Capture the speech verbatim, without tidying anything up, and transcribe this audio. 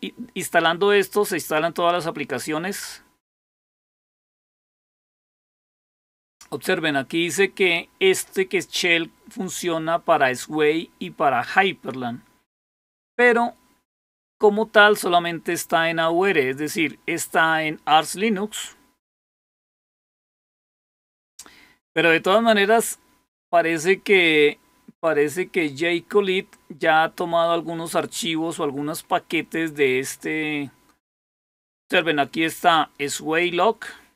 instalando esto se instalan todas las aplicaciones. Observen, aquí dice que este que es Shell funciona para Sway y para Hyprland, pero como tal solamente está en A U R, es decir, está en Arch Linux. Pero de todas maneras parece que parece que Jcolit ya ha tomado algunos archivos o algunos paquetes de este. Observen, aquí está Sway Lock,